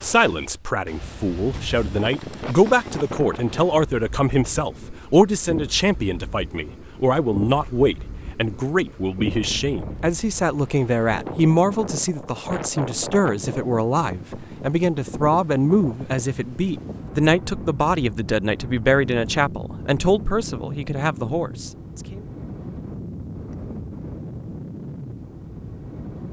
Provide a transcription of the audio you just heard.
"Silence, prating fool," shouted the knight. "Go back to the court and tell Arthur to come himself, or to send a champion to fight me, or I will not wait, and great will be his shame." As he sat looking thereat, he marveled to see that the heart seemed to stir as if it were alive, and began to throb and move as if it beat. The knight took the body of the dead knight to be buried in a chapel, and told Perceval he could have the horse.